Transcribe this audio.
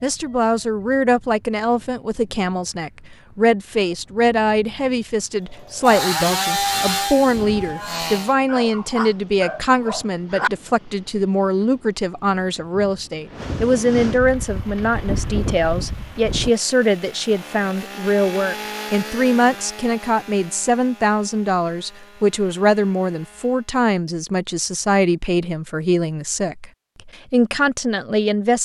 Mr. Blauser reared up like an elephant with a camel's neck, red-faced, red-eyed, heavy-fisted, slightly bulky, a born leader, divinely intended to be a congressman but deflected to the more lucrative honors of real estate. It was an endurance of monotonous details, yet she asserted that she had found real work. In 3 months, Kennicott made $7,000, which was rather more than 4 times as much as society paid him for healing the sick. Incontinently invested